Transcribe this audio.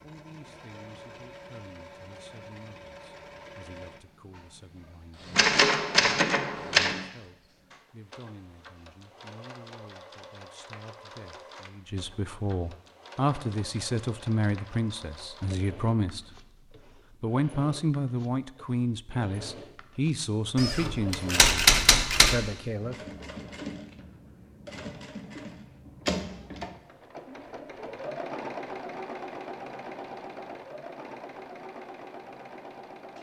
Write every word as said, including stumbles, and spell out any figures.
All these things he brought home to his seven mothers, as he loved to call the seven blind children. With help, lived on in their dungeon, knowing the world that they had starved to death ages before. After this he set off to marry the princess, as he had promised. But when passing by the White Queen's palace, he saw some pigeons moving. Said the caliph.